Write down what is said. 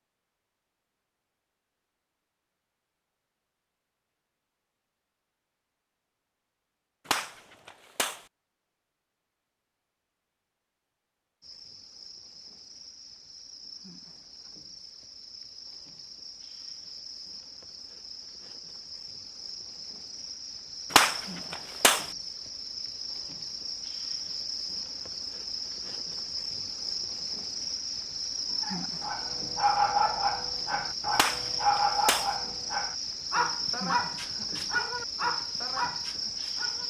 (no speech)